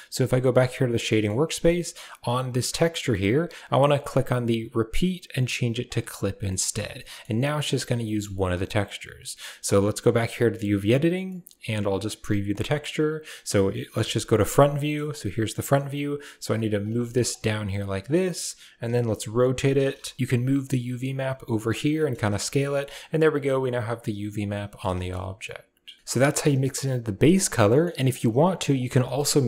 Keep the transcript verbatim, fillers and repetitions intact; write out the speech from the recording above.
So if I go back here to the shading workspace, on this texture here, I want to click on the repeat and change it to clip instead. And now it's just going to use one of the textures. So let's go back here to the U V editing, and I'll just preview the texture. So it, let's just go to front view. So here's the front view. So I need to move this down here like this, and then let's rotate it. You can move the U V map over here and kind of scale it. And there we go. We now have the U V map on the object. So that's how you mix it into the base color. And if you want to, you can also